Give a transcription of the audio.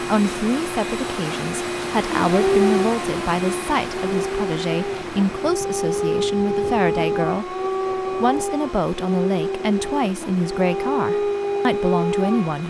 On 3 separate occasions had Albert been revolted by the sight of his protégé in close association with the Faraday girl, once in a boat on the lake and twice in his grey car. Might belong to anyone